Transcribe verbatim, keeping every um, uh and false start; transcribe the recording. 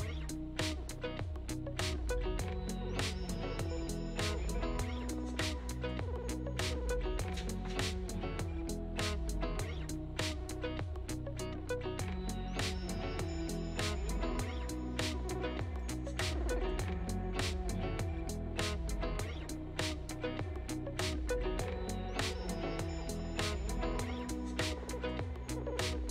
(no speech)